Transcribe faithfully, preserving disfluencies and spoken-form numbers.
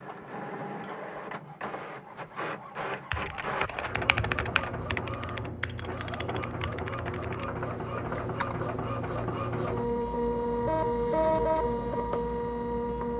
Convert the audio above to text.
(no speech)